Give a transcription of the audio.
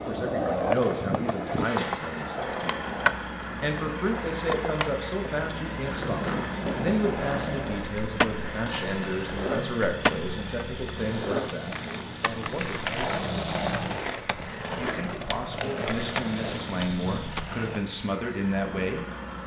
course, everybody knows how easily iron is getting used anymore. And for fruit, they say it comes up so fast you can't stop it. And then he would pass on the details about ascenders and resurrectos and technical things like that. And I just thought it wonderful. Do you think it's possible that Mr. and Mrs. Langmore could have been smothered in that way?